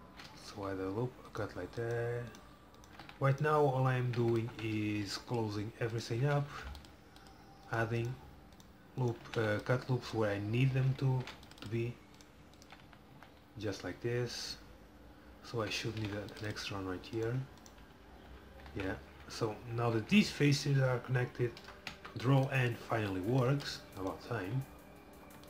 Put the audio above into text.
So I loop, cut like that. Right now all I'm doing is closing everything up, adding cut loops where I need them to be, just like this. So I should need an extra one right here. Yeah, so now that these faces are connected, draw end finally works, about time.